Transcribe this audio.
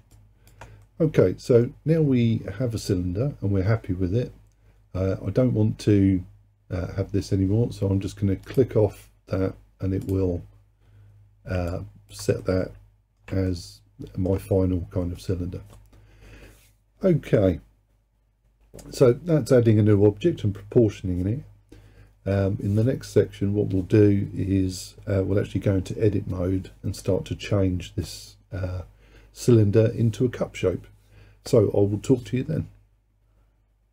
Okay, so now we have a cylinder and we're happy with it. I don't want to have this anymore, so I'm just going to click off that and it will set that as my final kind of cylinder. Okay, so that's adding a new object and proportioning it. In the next section, what we'll do is we'll actually go into edit mode and start to change this cylinder into a cup shape. So I will talk to you then.